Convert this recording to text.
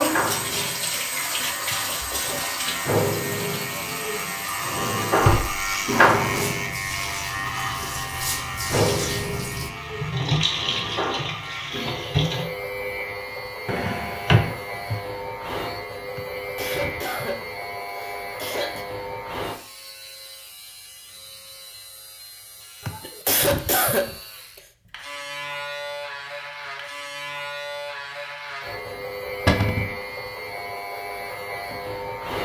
(no speech)